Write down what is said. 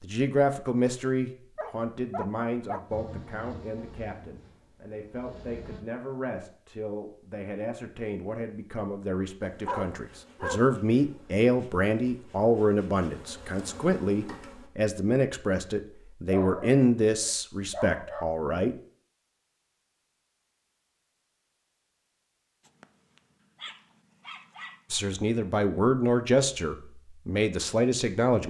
The geographical mystery haunted the minds of both the Count and the captain, and they felt they could never rest till they had ascertained what had become of their respective countries. Preserved meat, ale, brandy, all were in abundance. Consequently, as the men expressed it, they were in this respect all right. Officers, neither by word nor gesture, made the slightest acknowledgement